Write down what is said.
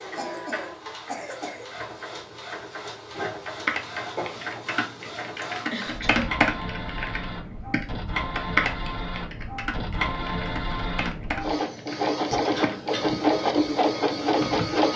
(no speech)